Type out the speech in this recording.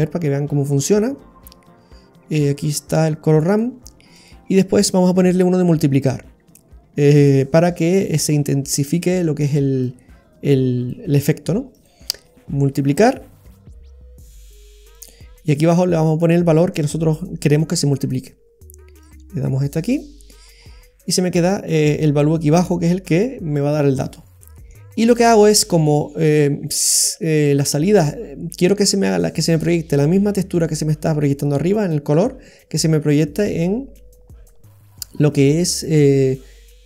para que vean cómo funciona. Aquí está el color RAM. Y después vamos a ponerle uno de multiplicar. Para que se intensifique lo que es el efecto, ¿no? Multiplicar. Y aquí abajo le vamos a poner el valor que nosotros queremos que se multiplique. Le damos esto aquí. Y se me queda el valor aquí abajo, que es el que me va a dar el dato. Y lo que hago es, como las salidas, quiero que se me proyecte la misma textura que se me está proyectando arriba en el color, que se me proyecte en lo que es